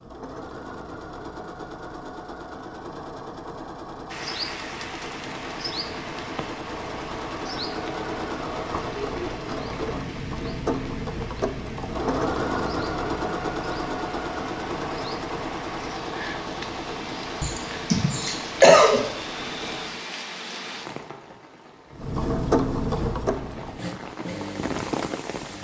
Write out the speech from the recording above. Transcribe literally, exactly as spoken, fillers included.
(no speech)